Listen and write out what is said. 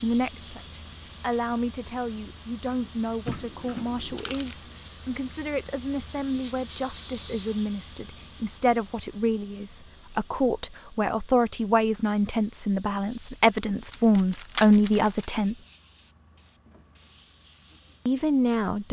In the next place, allow me to tell you, you don't know what a court-martial is, and consider it as an assembly where justice is administered instead of what it really is, a court where authority weighs 9/10 in the balance and evidence forms only the other 10th. Even now,